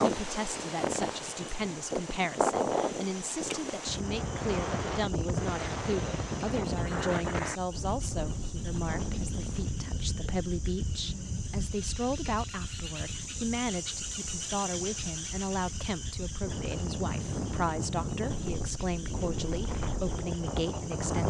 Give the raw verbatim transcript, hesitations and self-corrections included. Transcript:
He protested at such a stupendous comparison, and insisted that she make clear that the dummy was not included. Others are enjoying themselves also, he remarked as their feet touched the pebbly beach. As they strolled about afterward, he managed to keep his daughter with him and allowed Kemp to appropriate his wife. "Prize, Doctor," he exclaimed cordially, opening the gate and extending